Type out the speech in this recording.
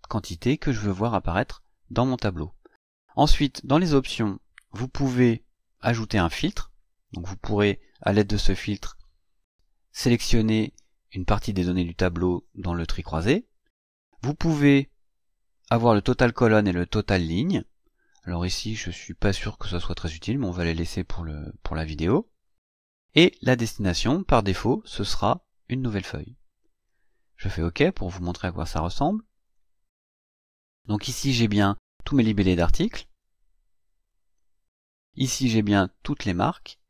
quantité que je veux voir apparaître dans mon tableau. Ensuite, dans les options, vous pouvez ajouter un filtre. Donc vous pourrez, à l'aide de ce filtre, sélectionner une partie des données du tableau dans le tri croisé. Vous pouvez avoir le total colonne et le total ligne. Alors ici, je suis pas sûr que ça soit très utile, mais on va les laisser pour la vidéo. Et la destination, par défaut, ce sera une nouvelle feuille. Je fais OK pour vous montrer à quoi ça ressemble. Donc ici, j'ai bien tous mes libellés d'articles. Ici, j'ai bien toutes les marques.